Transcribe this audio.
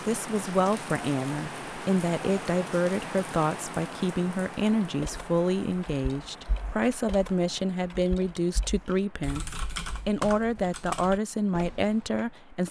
This was well for Anna, in that it diverted her thoughts by keeping her energies fully engaged. Price of admission had been reduced to 3 pence, in order that the artisan might enter and